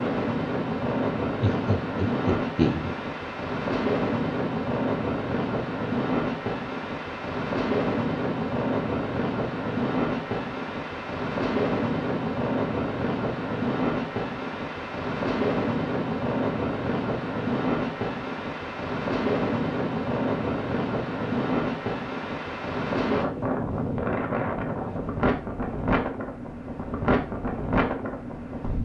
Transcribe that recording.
(no speech)